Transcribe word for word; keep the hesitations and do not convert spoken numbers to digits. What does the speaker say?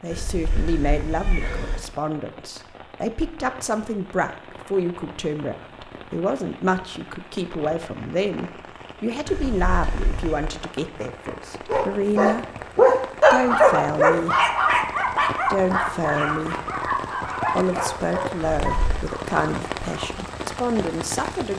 They certainly made lovely correspondence. They picked up something bright before you could turn round. There wasn't much you could keep away from them. You had to be lively if you wanted to get there first. Verena, don't fail me. Don't fail me. Olive spoke low, with a kind of passion. Correspondence suffered a